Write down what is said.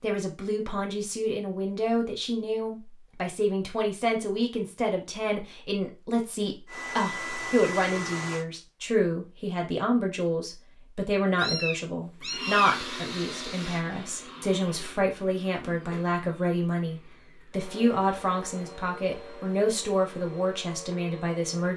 There was a blue pongee suit in a window that she knew. By saving 20 cents a week instead of 10 in, he would run into years. True, he had the Amber jewels, but they were not negotiable. Not, at least, in Paris. His decision was frightfully hampered by lack of ready money. The few odd francs in his pocket were no store for the war chest demanded by this emergency.